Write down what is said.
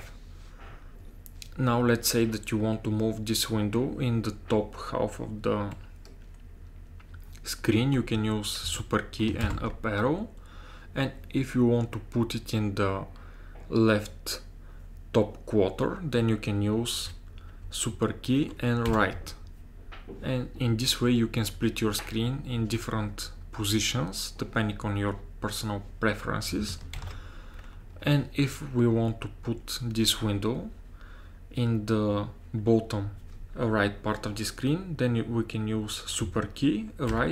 Now let's say that you want to move this window in the top half of the screen. You can use super key and up arrow, and if you want to put it in the left top quarter, then you can use super key and right, and in this way you can split your screen in different positions depending on your personal preferences. And if we want to put this window in the bottom right part of the screen, then we can use super key right